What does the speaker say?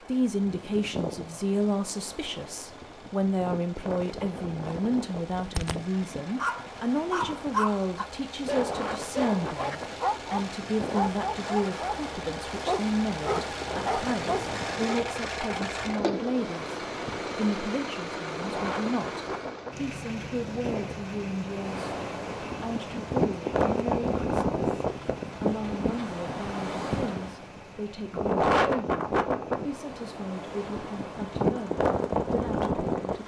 These indications of zeal are suspicious when they are employed every moment and without any reason. A knowledge of the world teaches us to discern them and to give them that degree of confidence which they merit. At Paris, we make such presents to old ladies. In the provincial towns we do not. Peace and goodwill to you and yours, and to all a Merry Christmas. Among a number of valuable things, they take great care. We satisfied with looking quite alone, without a payment